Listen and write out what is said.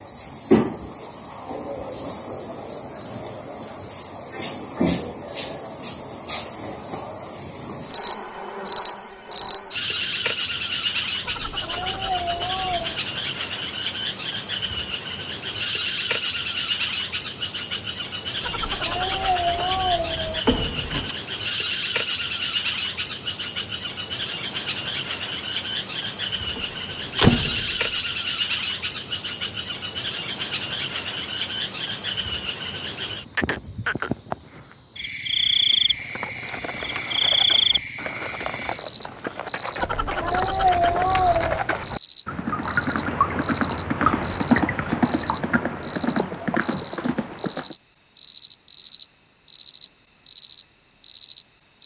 (no speech)